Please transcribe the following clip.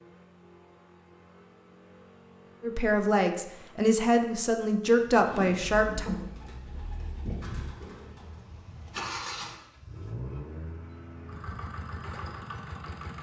Another pair of legs, and his head was suddenly jerked up by a sharp tug.